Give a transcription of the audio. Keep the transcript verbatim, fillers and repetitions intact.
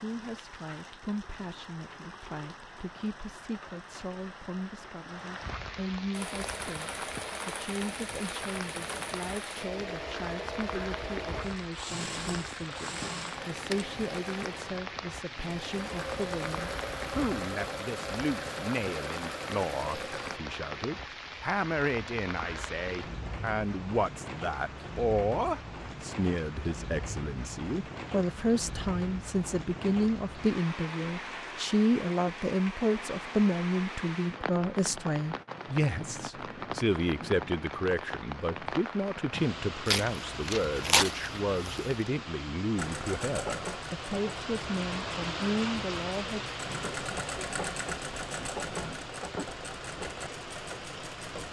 He has tried, compassionately tried, to keep his secret soul from discovery, and he has failed. The changes and changes of life show the child's mobility of emotion constantly, associating itself with the passion of the woman. Who left this loose nail in the floor? He shouted. Hammer it in, I say. And what's that for? Sneered His Excellency. For the first time since the beginning of the interview, she allowed the impulse of the moment to lead her astray. Yes, Sylvie accepted the correction, but did not attempt to pronounce the word, which was evidently new to her. A faithless man from whom the law had spoken.